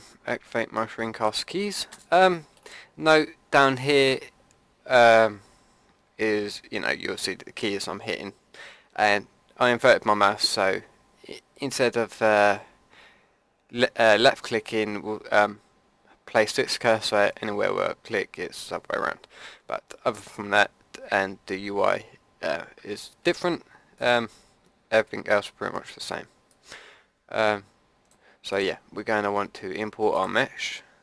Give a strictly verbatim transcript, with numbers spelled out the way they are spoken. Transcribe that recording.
activate my Screencast keys. Um, note down here um, is, you know, you'll see the keys I'm hitting, and I inverted my mouse, so instead of uh, le uh, left clicking, we'll um, place its cursor anywhere where I click, it's the other way around. But other from that, and the U I uh, is different, um, everything else pretty much the same. Um, so yeah, we're going to want to import our mesh.